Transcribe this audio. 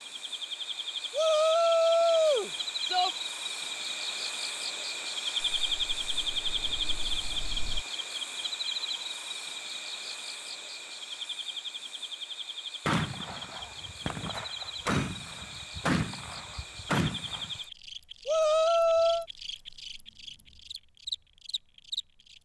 Woo! So